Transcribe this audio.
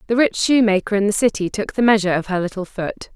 The rich shoemaker in the city took the measure of her little foot.